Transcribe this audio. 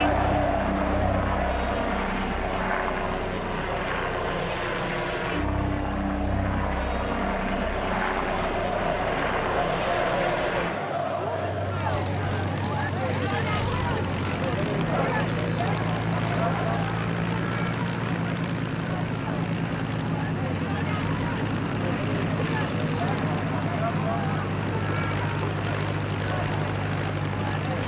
(no speech)